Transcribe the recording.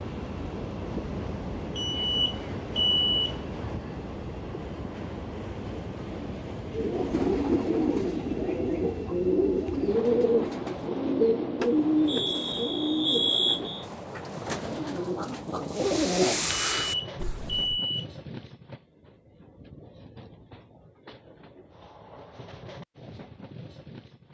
(no speech)